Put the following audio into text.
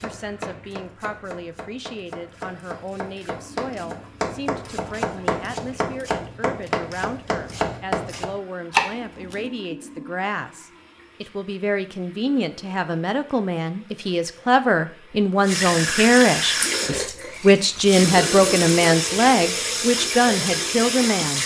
Her sense of being properly appreciated on her own native soil seemed to brighten the atmosphere and herbage around her as the glowworm's lamp irradiates the grass. It will be very convenient to have a medical man, if he is clever, in one's own parish. Which gin had broken a man's leg, which gun had killed a man.